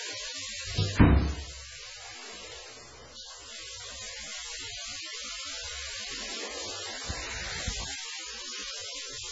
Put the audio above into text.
(no speech)